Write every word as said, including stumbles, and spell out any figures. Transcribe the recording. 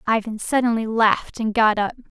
Ivan suddenly laughed and got up.